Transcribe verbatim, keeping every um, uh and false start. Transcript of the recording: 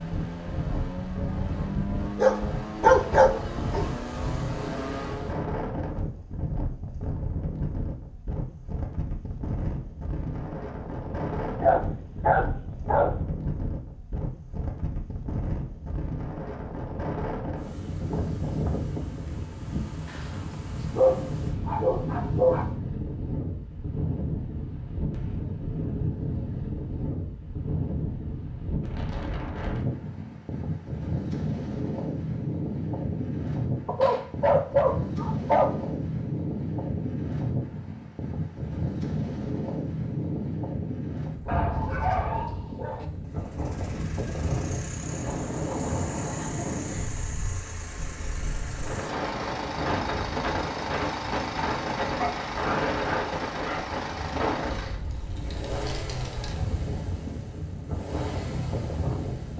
(no speech)